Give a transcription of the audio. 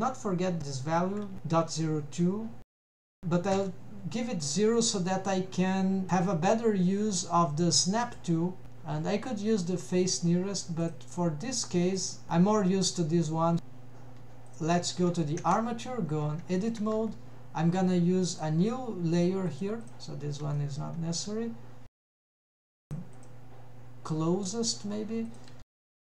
not forget this value, 0.02, but I'll give it 0 so that I can have a better use of the snap tool. And I could use the face nearest, but for this case I'm more used to this one. Let's go to the armature, go on edit mode. I'm gonna use a new layer here, so this one is not necessary. Closest maybe.